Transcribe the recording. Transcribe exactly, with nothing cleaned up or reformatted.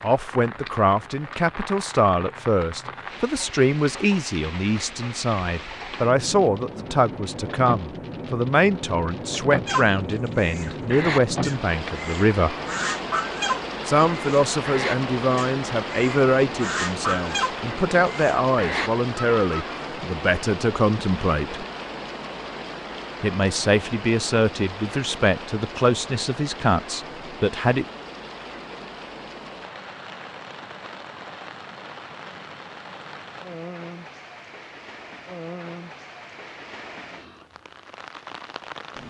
Off went the craft in capital style at first, for the stream was easy on the eastern side, but I saw that the tug was to come, for the main torrent swept round in a bend near the western bank of the river. Some philosophers and divines have evarated themselves and put out their eyes voluntarily, the better to contemplate. It may safely be asserted with respect to the closeness of his cuts that had it